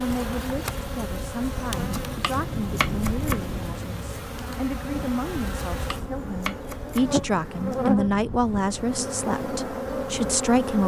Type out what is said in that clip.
when they would live together some time, Draken became weary of Lazarus, and agreed among themselves to kill him. Each Draken, on the night while Lazarus slept, should strike him